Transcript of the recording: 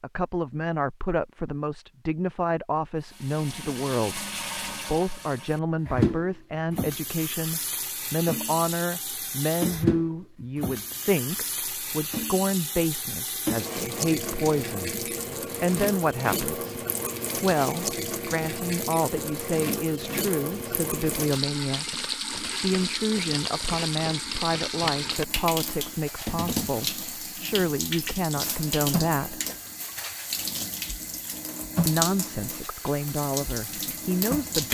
a couple of men are put up for the most dignified office known to the world. Both are gentlemen by birth and education, men of honor, men who, you would think, would scorn baseness as they hate poison. And then what happens? Well, granting all that you say is true, said the bibliomaniac, the intrusion upon a man's private life that politics makes possible, surely you cannot condone that. Nonsense, exclaimed Oliver. He knows the